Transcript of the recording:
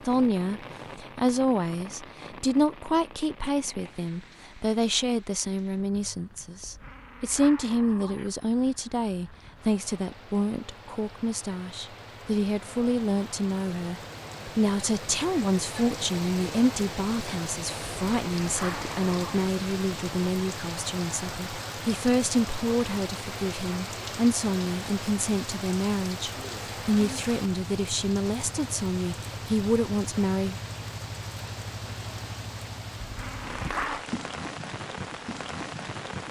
Donya, as always, did not quite keep pace with them, though they shared the same reminiscences. It seemed to him that it was only today, thanks to that burnt cork moustache, that he had fully learnt to know her. "Now to tell one's fortune in the empty bathhouse is frightening," said an old maid who lived with the Melyukovs during supper. He first implored her to forgive him and Sonia and consent to their marriage. Then he threatened that if she molested Sonia, he would at once marry.